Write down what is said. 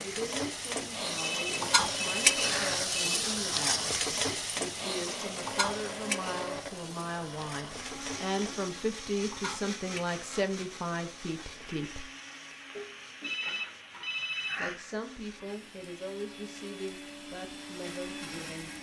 And from 50 to something like 75 feet deep. Like some people, it is always receiving but never giving.